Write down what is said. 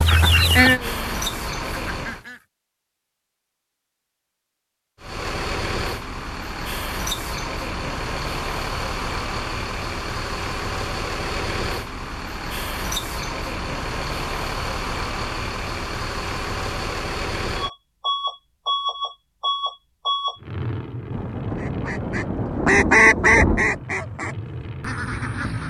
(no speech)